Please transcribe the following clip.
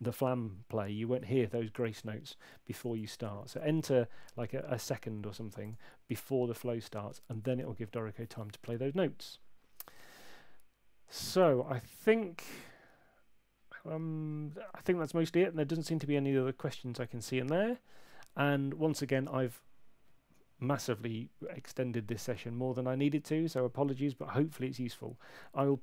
the flam play, you won't hear those grace notes before you start. So enter like a second or something before the flow starts, and then it will give Dorico time to play those notes. So I think that's mostly it, and there doesn't seem to be any other questions I can see in there. And once again, I've massively extended this session more than I needed to, so apologies, but hopefully it's useful. I will